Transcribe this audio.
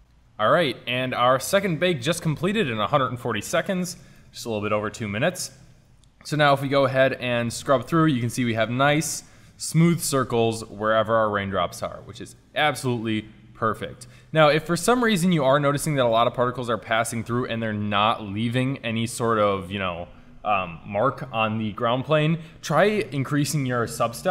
Alright, and our second bake just completed in 140 seconds, just a little bit over 2 minutes. So now if we go ahead and scrub through, you can see we have nice, smooth circles wherever our raindrops are, which is absolutely perfect. Now, if for some reason you are noticing that a lot of particles are passing through and they're not leaving any sort of, mark on the ground plane, try increasing your substep.